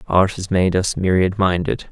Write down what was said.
Art has made us myriad-minded.